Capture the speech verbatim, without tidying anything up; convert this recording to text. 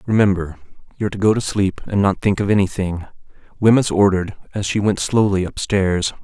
Remember, you're to go to sleep and not think of anything," Wemyss ordered as she went slowly upstairs.